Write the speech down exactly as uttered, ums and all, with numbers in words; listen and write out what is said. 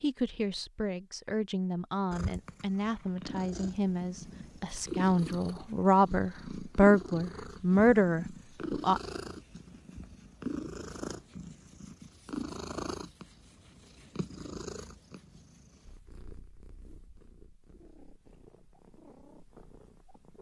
He could hear Spriggs urging them on and anathematizing him as a scoundrel, robber, burglar, murderer, who ought...